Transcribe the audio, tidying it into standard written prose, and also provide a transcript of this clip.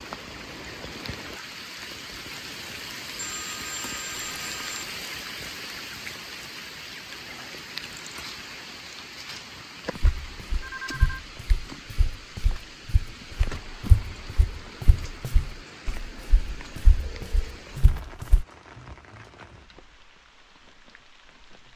(no speech)